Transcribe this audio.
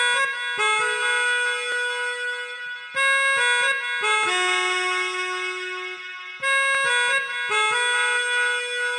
(no speech)